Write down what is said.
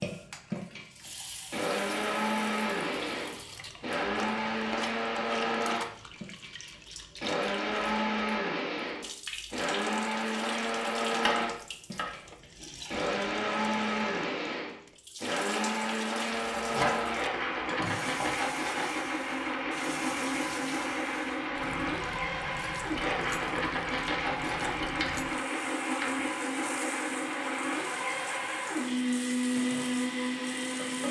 (no speech)